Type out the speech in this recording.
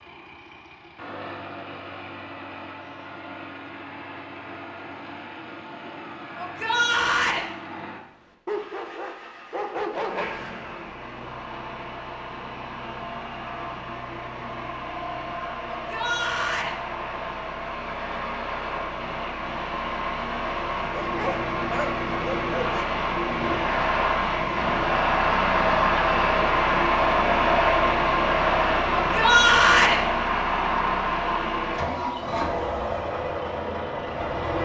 (no speech)